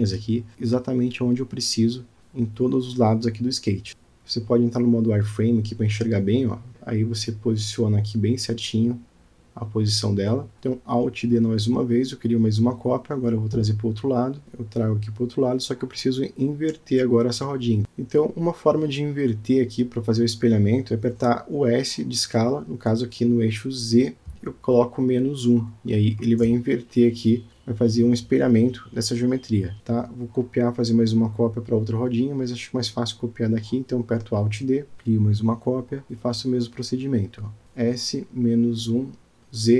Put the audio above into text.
aqui exatamente onde eu preciso em todos os lados aqui do skate. Você pode entrar no modo wireframe aqui para enxergar bem, ó. Aí você posiciona aqui bem certinho a posição dela. Então Alt D mais uma vez, eu queria mais uma cópia, agora eu vou trazer para o outro lado. Eu trago aqui para o outro lado, só que eu preciso inverter agora essa rodinha. Então uma forma de inverter aqui para fazer o espelhamento é apertar o S de escala, no caso aqui no eixo Z, eu coloco -1, e aí ele vai inverter aqui, vai fazer um espelhamento dessa geometria, tá? Vou copiar, fazer mais uma cópia para outra rodinha, mas acho mais fácil copiar daqui, então aperto Alt D, crio mais uma cópia e faço o mesmo procedimento, ó. S-1, Z,